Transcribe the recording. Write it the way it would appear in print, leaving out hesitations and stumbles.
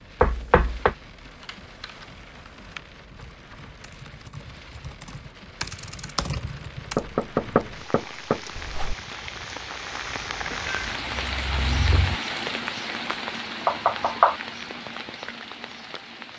(no speech)